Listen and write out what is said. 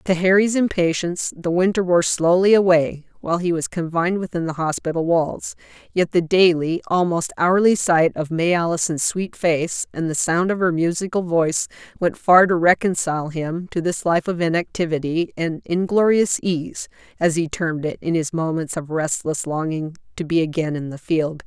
To Harry's impatience, the winter wore slowly away while he was confined within the hospital walls, yet the daily, almost hourly sight of May Allison's sweet face and the sound of her musical voice went far to reconcile him to this life of inactivity and inglorious ease, as he termed it in his moments of restless longing to be again in the field.